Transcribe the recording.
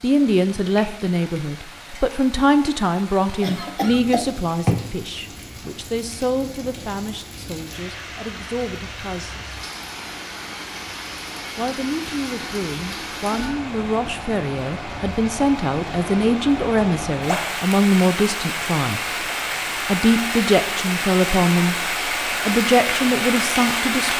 The Indians had left the neighbourhood, but from time to time brought in meagre supplies of fish, which they sold to the famished soldiers at exorbitant prices. While the mutiny was brewing, Juan Le Roche-Ferrier had been sent out as an agent or emissary among the more distant tribes. A deep dejection fell upon them, a dejection that would have sunk to despair